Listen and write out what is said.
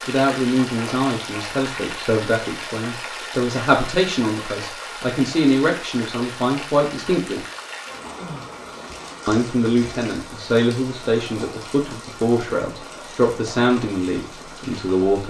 without removing his eyes from his telescope, so that explains. There was a habitation on the place. I can see an erection of some kind quite distinctly. I'm from the lieutenant, the sailor who was stationed at the foot of the fore shrouds, dropped the sounding lead into the water.